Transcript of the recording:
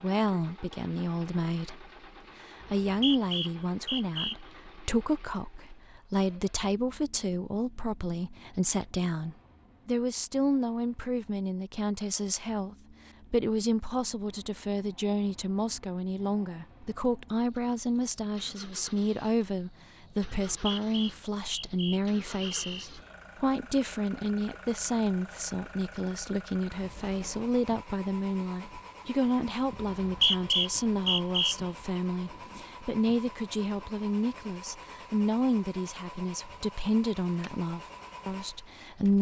"Well," began the old maid, "a young lady once went out, took a cock, laid the table for two all properly, and sat down. There was still no improvement in the Countess's health, but it was impossible to defer the journey to Moscow any longer. The corked eyebrows and moustaches were smeared over the perspiring, flushed, and merry faces. Quite different and yet the same, thought Nicholas, looking at her face all lit up by the moonlight. He could not help loving the Countess and the whole Rostov family, but neither could she help loving Nicholas and knowing that his happiness depended on that love. And